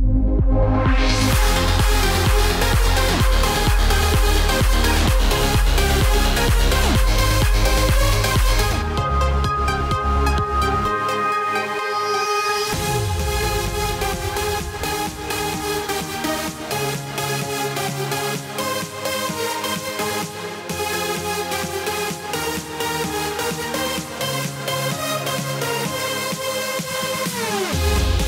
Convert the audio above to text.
(no speech)